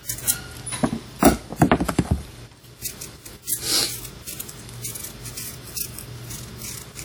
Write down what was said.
(no speech)